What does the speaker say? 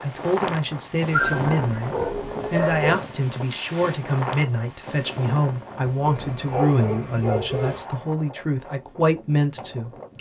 I told him I should stay there till midnight, and I asked him to be sure to come at midnight to fetch me home. I wanted to ruin you, Alyosha. That's the holy truth. I quite meant to.